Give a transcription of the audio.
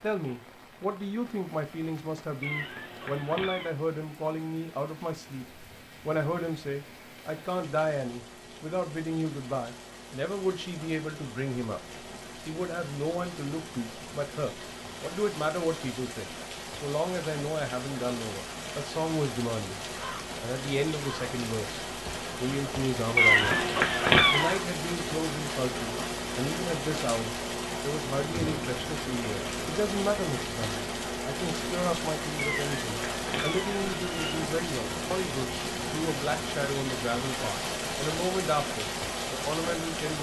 Tell me, what do you think my feelings must have been when one night I heard him calling me out of my sleep, when I heard him say, "I can't die, Annie, without bidding you goodbye." Never would she be able to bring him up. He would have no one to look to but her. What do it matter what people say, so long as I know I haven't done over? A song was demanded, and at the end of the second verse, William threw his arm around her. The night had been close and sultry, and even at this hour, there was hardly any freshness in the air. "It doesn't matter, Mr. Gunn. I can stir up my feet with anything. And looking into it was very well. Holly Bush threw a black shadow on the gravel path, and a moment after, the ornamental tinge